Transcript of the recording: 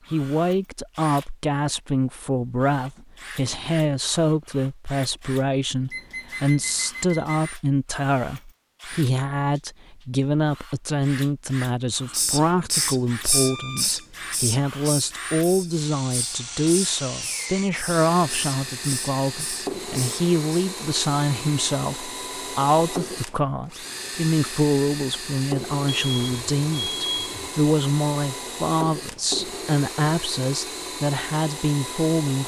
He waked up gasping for breath, his hair soaked with perspiration, and stood up in terror. He had given up attending to matters of practical importance. He had lost all desire to do so. "Finish her off," shouted Mikolka, and he leaped beside himself out of the cart. "Give me 4 rubles from it, I shall redeem it. It was my father's, an abscess that had been forming